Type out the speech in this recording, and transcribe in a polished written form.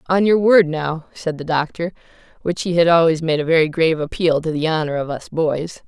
"On your word, now," said the doctor, which he had always made a very grave appeal to the honor of us boys.